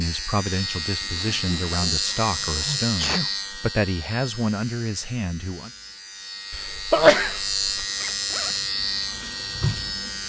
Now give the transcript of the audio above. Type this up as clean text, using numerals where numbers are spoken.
his providential dispositions around a stalk or a stone, but that he has one under his hand who